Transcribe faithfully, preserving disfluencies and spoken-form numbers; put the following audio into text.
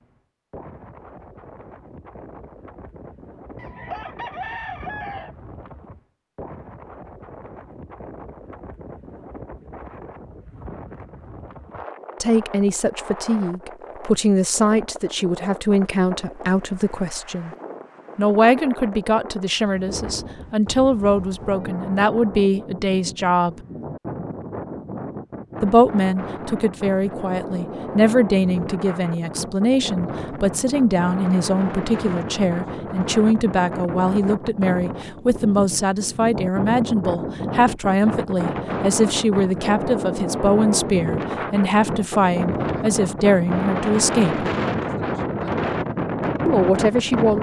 Take any such fatigue, putting the sight that she would have to encounter out of the question. No wagon could be got to the Shimmerdasses until a road was broken, and that would be a day's job. The boatmen took it very quietly, never deigning to give any explanation, but sitting down in his own particular chair and chewing tobacco while he looked at Mary with the most satisfied air imaginable, half triumphantly, as if she were the captive of his bow and spear, and half defying, as if daring her to escape. Or whatever she wants.